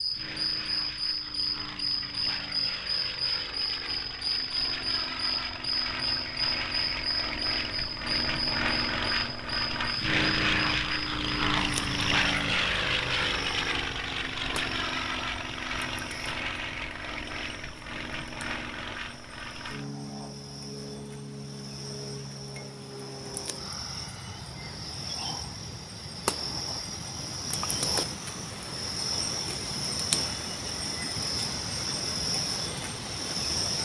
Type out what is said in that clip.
(no speech)